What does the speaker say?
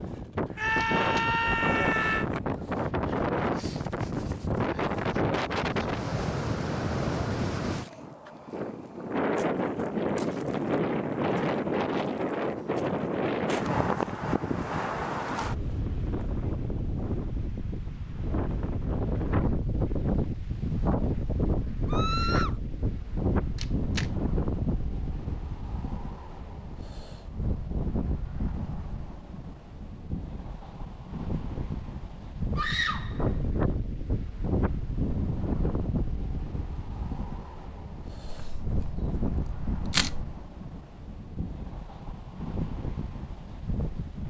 (no speech)